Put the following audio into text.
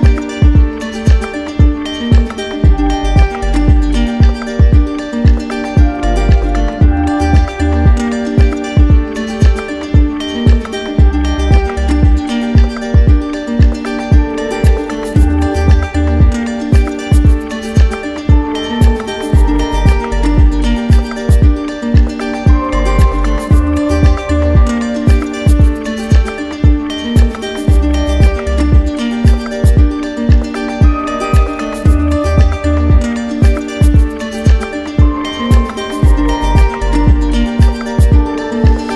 (no speech)